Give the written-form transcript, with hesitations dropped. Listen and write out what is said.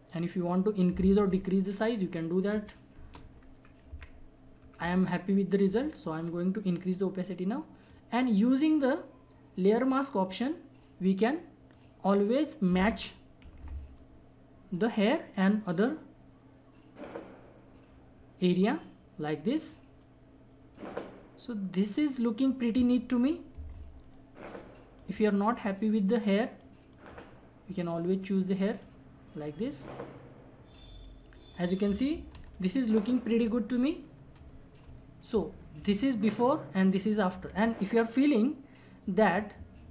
And if you want to increase or decrease the size, you can do that. I am happy with the result, so I'm going to increase the opacity now. And using the layer mask option, we can always match the hair and other area like this. So this is looking pretty neat to me. If you are not happy with the hair, you can always choose the hair like this. As you can see, this is looking pretty good to me. So this is before and this is after. And if you are feeling that